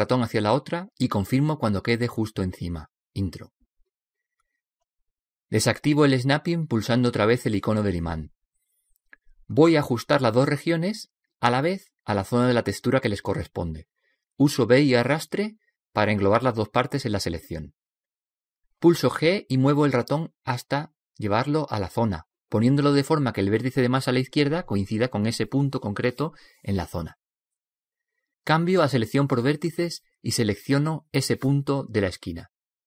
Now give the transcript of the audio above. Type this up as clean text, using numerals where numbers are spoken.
ratón hacia la otra y confirmo cuando quede justo encima. Intro. Desactivo el snapping pulsando otra vez el icono del imán. Voy a ajustar las dos regiones a la vez a la zona de la textura que les corresponde. Uso B y arrastre para englobar las dos partes en la selección. Pulso G y muevo el ratón hasta llevarlo a la zona, poniéndolo de forma que el vértice de más a la izquierda coincida con ese punto concreto en la zona. Cambio a selección por vértices y selecciono ese punto de la esquina.